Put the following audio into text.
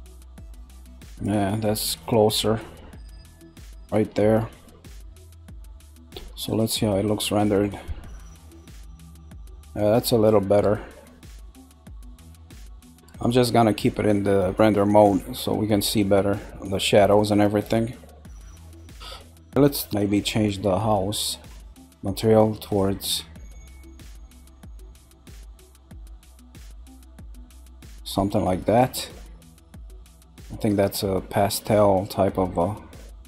Yeah, that's closer right there. So let's see how it looks rendered. Yeah, that's a little better. I'm just gonna keep it in the render mode so we can see better the shadows and everything. Let's maybe change the house material towards something like that. I think that's a pastel type of